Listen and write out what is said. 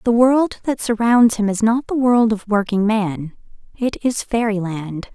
The world that surrounds him is not the world of working man. It is fairyland.